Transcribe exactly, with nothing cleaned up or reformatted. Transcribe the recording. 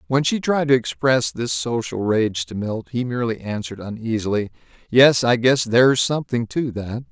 When she tried to express this social rage to Milt, he merely answered uneasily, "Yes, I guess there's something to that."